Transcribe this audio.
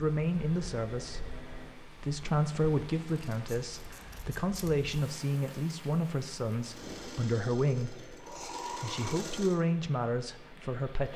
remain in the service. This transfer would give the Countess the consolation of seeing at least one of her sons under her wing, and she hoped to arrange matters for her pet